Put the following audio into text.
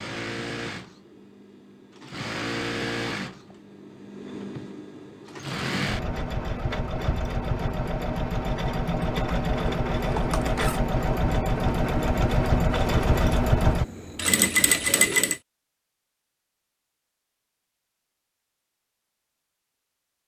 (no speech)